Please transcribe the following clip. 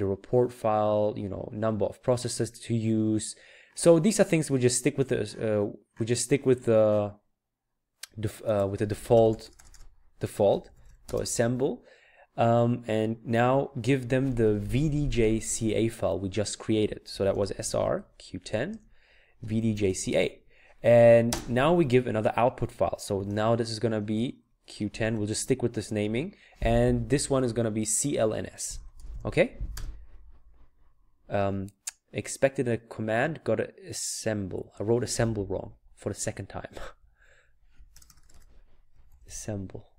the report file, you know, number of processes to use. So these are things we just stick with this. We just stick with the default. Go assemble, and now give them the VDJ.ca file we just created. So that was SRQ10 VDJ.ca, and now we give another output file. So now this is going to be Q10. We'll just stick with this naming, and this one is going to be CLNS. Okay. Expected a command, got to assemble. I wrote assemble wrong for the second time. Assemble.